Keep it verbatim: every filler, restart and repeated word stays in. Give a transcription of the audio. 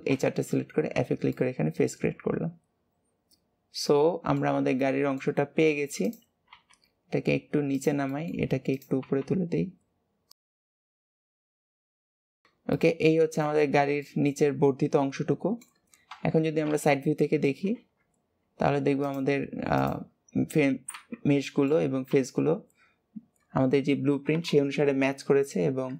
এই চারটা সিলেক্ট করে অ্যাপে ক্লিক করে এখানে ফেস ক্রিয়েট করলাম। সো আমরা আমাদের গাড়ির অংশটা পেয়ে গেছি। এটাকে একটু নিচে নামাই, এটাকে একটু উপরে তুলে দেই। ওকে, এই হচ্ছে আমাদের গাড়ির নিচের বর্ধিত অংশটুকু। এখন যদি আমরা সাইড ভিউ থেকে দেখি তাহলে দেখব আমাদের মেশগুলো এবং ফেসগুলো আমাদের যে ব্লু প্রিন্ট সেই অনুসারে ম্যাচ করেছে এবং